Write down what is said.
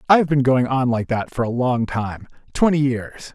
I've been going on like that for a long time, 20 years.